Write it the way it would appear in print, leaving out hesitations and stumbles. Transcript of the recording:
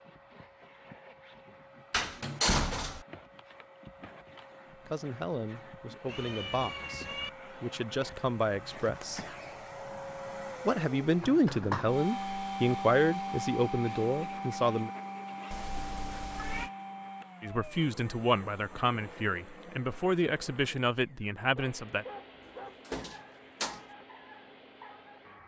Cousin Helen was opening a box, which had just come by express. "What have you been doing to them, Helen?" he inquired as he opened the door and saw them. These were fused into one by their common fury, and before the exhibition of it the inhabitants of that